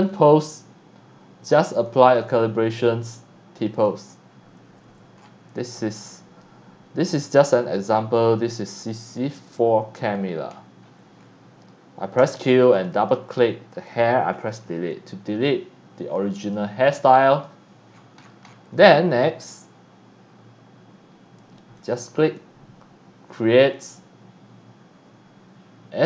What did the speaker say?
pose, just apply a calibration T-pose. This is just an example. This is CC4 camera. I press Q and double click the hair. I press delete to delete the original hairstyle. Then next, just click create